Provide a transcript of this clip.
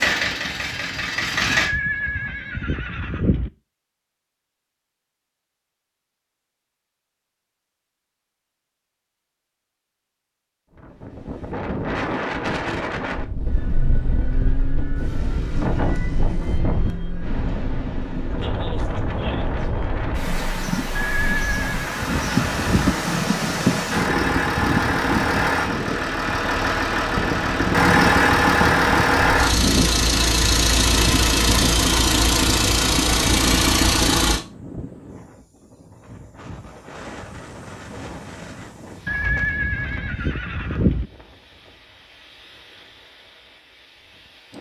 (no speech)